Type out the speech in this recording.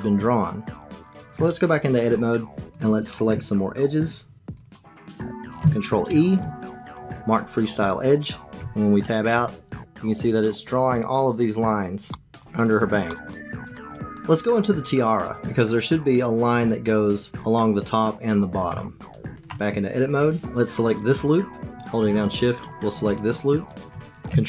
been drawn. So let's go back into edit mode and let's select some more edges. Control E, mark freestyle edge, and when we tab out, you can see that it's drawing all of these lines under her bangs. Let's go into the tiara, because there should be a line that goes along the top and the bottom. Back into edit mode, let's select this loop. Holding down shift, we'll select this loop.